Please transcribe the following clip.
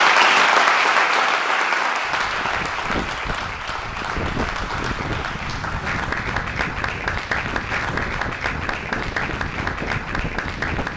(no speech)